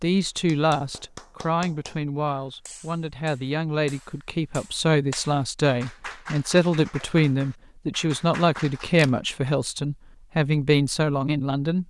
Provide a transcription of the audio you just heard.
These two last, crying between whiles, wondered how the young lady could keep up so this last day, and settled it between them that she was not likely to care much for Helston, having been so long in London.